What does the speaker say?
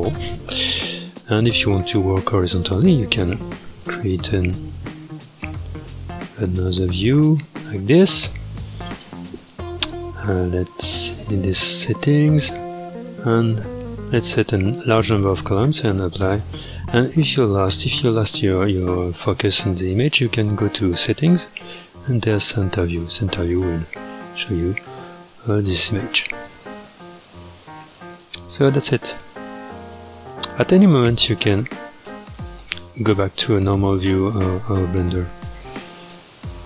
And if you want to work horizontally, you can create another view like this. Let's in this settings, and let's set a large number of columns and apply. And if you lost your focus on the image, you can go to settings, and there's center view. Center view will show you this image. So that's it. At any moment you can go back to a normal view of Blender.